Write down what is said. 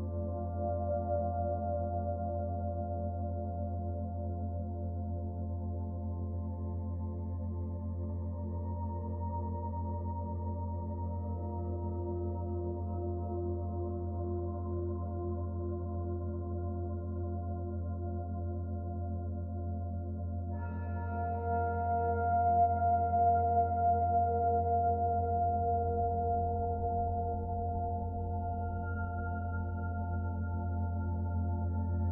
(no speech)